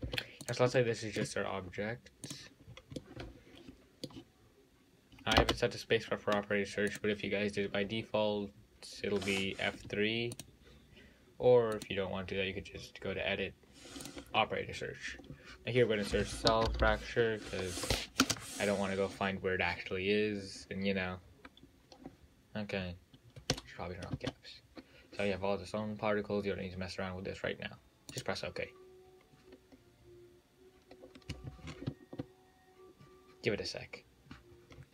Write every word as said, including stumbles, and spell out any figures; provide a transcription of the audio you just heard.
Yes, let's say this is just our object. I haven't set the spacebar for operator search, but if you guys did it by default, it'll be F three. Or if you don't want to do that, you could just go to edit, operator search. Now here we're going to search cell fracture because I don't want to go find where it actually is, and you know. Okay, should probably turn off caps. So you have all the zone particles. You don't need to mess around with this right now. Just press OK. Give it a sec.